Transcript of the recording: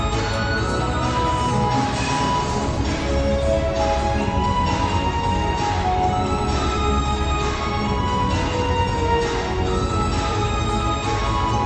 (no speech)